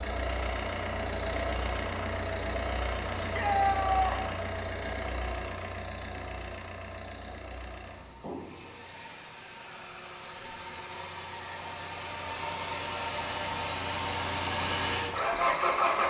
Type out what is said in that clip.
(no speech)